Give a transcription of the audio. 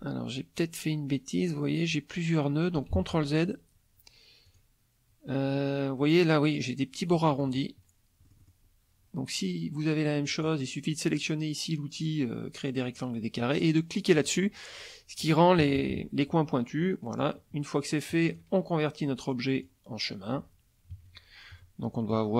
Alors j'ai peut-être fait une bêtise, vous voyez, j'ai plusieurs nœuds, donc CTRL Z. Vous voyez là, oui, j'ai des petits bords arrondis. Donc si vous avez la même chose, il suffit de sélectionner ici l'outil créer des rectangles et des carrés et de cliquer là-dessus, ce qui rend les coins pointus. Voilà, une fois que c'est fait, on convertit notre objet en chemin. Donc on doit avoir